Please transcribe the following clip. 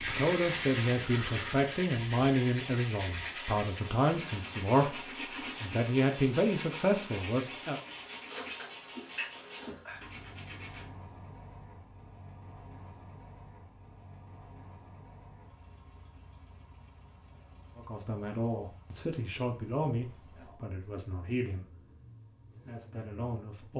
told us that he had been prospecting and mining in Arizona part of the time since the war, and that he had been very successful. Was talk of them at all. The city shot below me, but it was not helium. As bad alone of